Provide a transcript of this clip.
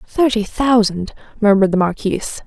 30,000, murmured the Marquise.